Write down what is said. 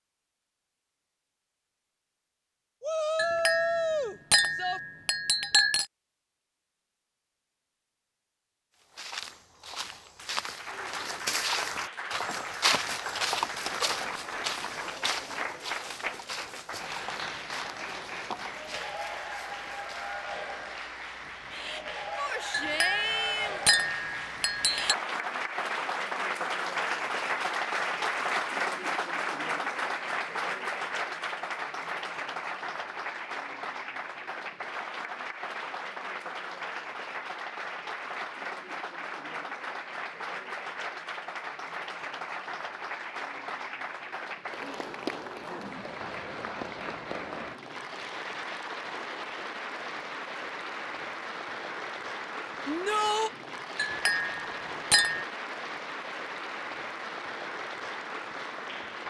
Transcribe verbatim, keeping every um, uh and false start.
Woo! So no!